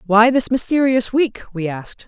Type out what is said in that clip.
"Why this mysterious week?" we asked.